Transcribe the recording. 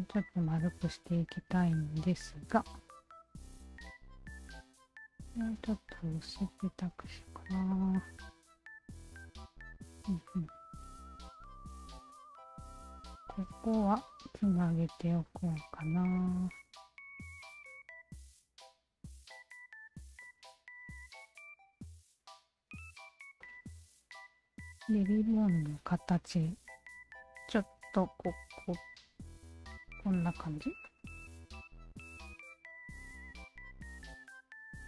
ちょっと丸くしていきたいんですが、ちょっと薄くたくしかな。ここはつなげておこうかな。で、リボンの形、ちょっとこんな感じ。